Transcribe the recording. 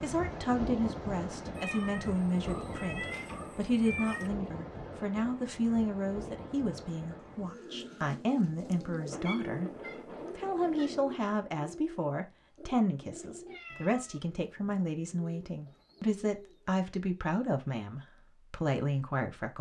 His heart tugged in his breast as he mentally measured the print, but he did not linger, for now the feeling arose that he was being watched. I am the Emperor's daughter. Tell him he shall have, as before, 10 kisses. The rest he can take from my ladies-in-waiting. What is it I've to be proud of, ma'am? Politely inquired Freckles.